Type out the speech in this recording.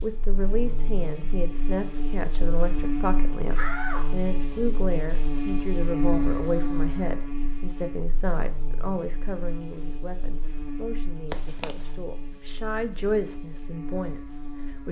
With the released hand he had snapped the catch of an electric pocket lamp, and in its blue glare he drew the revolver away from my head, and stepping aside, but always covering me with his weapon, motioned me to the front stool. Shy joyousness and buoyance, which